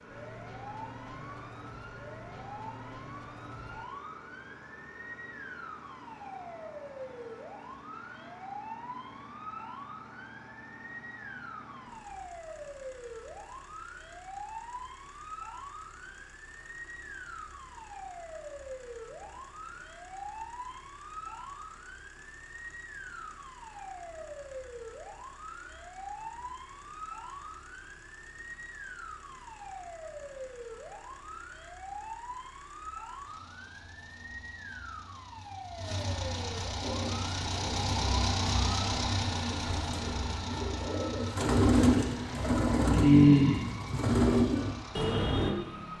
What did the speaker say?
(no speech)